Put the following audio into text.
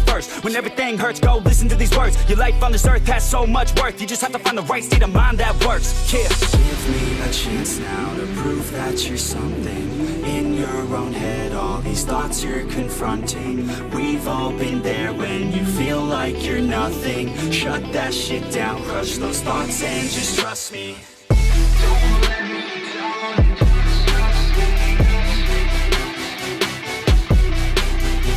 first. When everything hurts, go listen to these words. Your life on this earth has so much worth. You just have to find the right state of mind that works. Yeah. Give me a chance now to prove that you're something. In your own head, all these thoughts you're confronting. We've all been there when you feel like you're nothing. Shut that shit down, crush those thoughts and just trust me. Don't let me